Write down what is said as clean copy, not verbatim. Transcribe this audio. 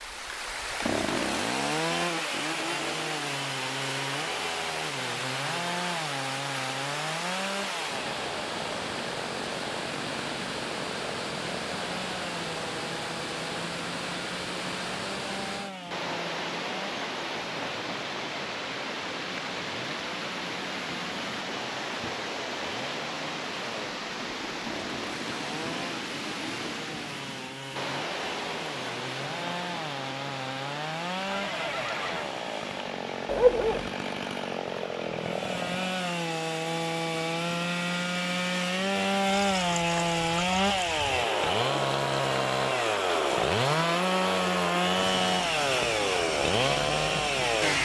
(no speech)